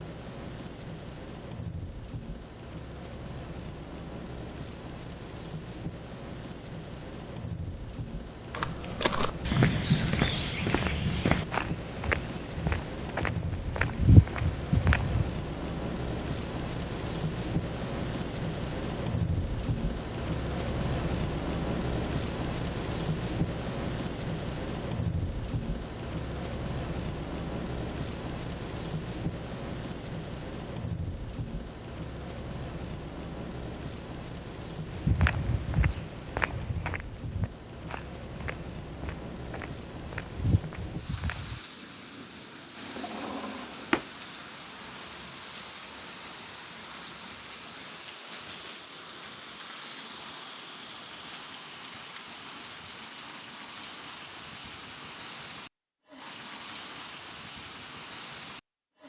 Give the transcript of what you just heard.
(no speech)